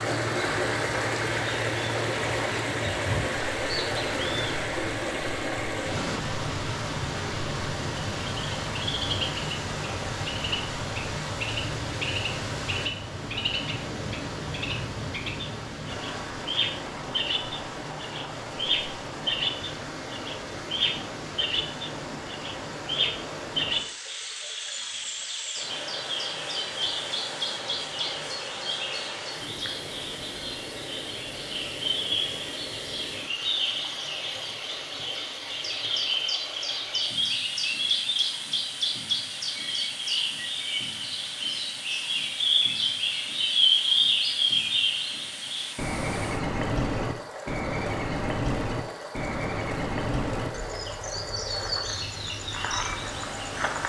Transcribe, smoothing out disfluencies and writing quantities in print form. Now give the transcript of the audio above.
(no speech)